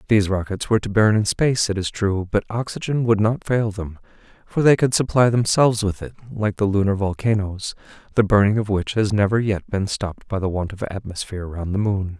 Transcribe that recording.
These rockets were to burn in space, it is true, but oxygen would not fail them, for they could supply themselves with it, like the lunar volcanoes, the burning of which has never yet been stopped by the want of atmosphere around the moon.